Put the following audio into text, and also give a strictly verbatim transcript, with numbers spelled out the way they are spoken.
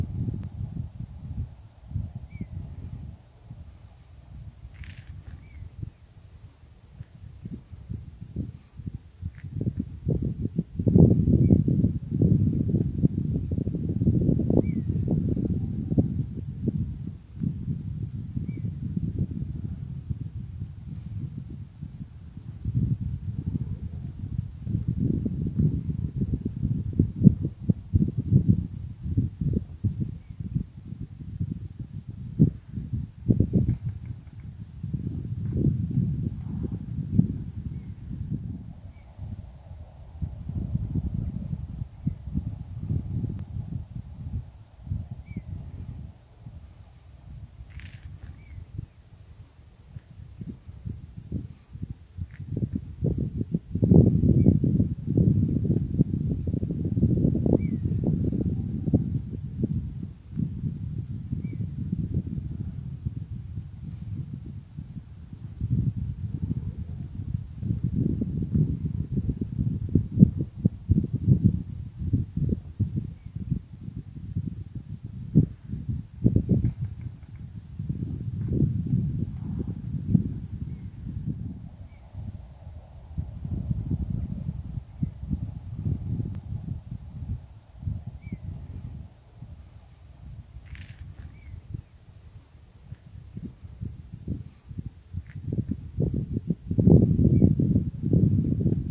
(no speech)